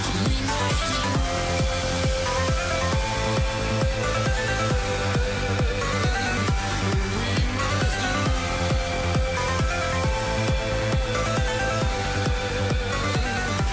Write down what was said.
(no speech)